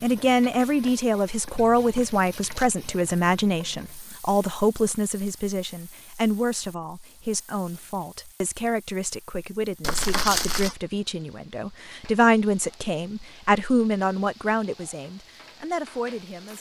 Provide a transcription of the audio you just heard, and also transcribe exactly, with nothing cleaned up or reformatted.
And again, every detail of his quarrel with his wife was present to his imagination. All the hopelessness of his position, and worst of all, his own fault. His characteristic quick-wittedness, he caught the drift of each innuendo, divined whence it came, at whom and on what ground it was aimed, and that afforded him, as